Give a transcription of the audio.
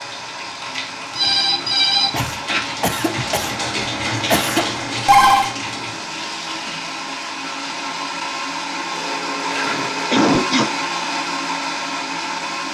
(no speech)